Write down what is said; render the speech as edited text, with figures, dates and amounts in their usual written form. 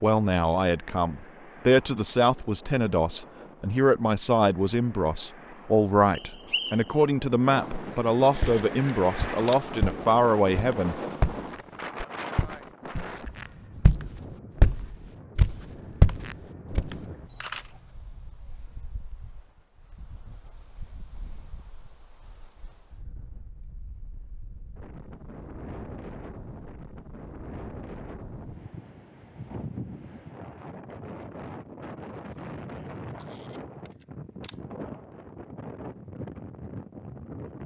Well now, I had come. There to the south was Tenedos, and here at my side was Imbros. All right, and according to the map, but aloft over Imbros, aloft in a faraway heaven.